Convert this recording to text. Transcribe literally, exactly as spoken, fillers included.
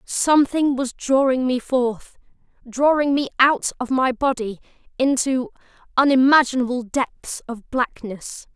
Something was drawing me forth, drawing me out of my body into unimaginable depths of blackness.